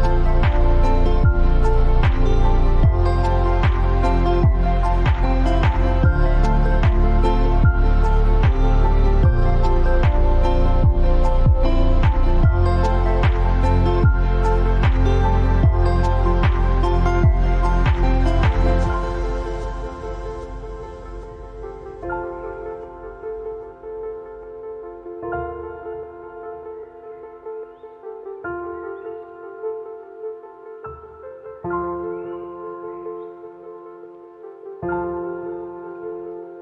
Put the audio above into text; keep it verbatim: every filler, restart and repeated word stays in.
(no speech)